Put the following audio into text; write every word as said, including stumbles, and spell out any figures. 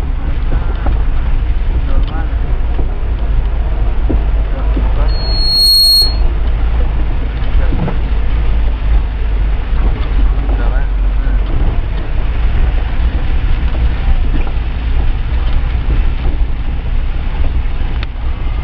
(no speech)